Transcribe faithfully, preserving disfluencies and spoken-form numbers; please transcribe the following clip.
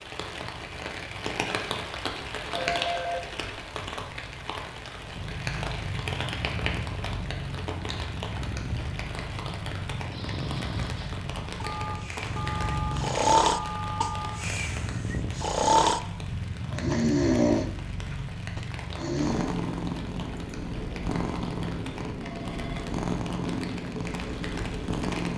(no speech)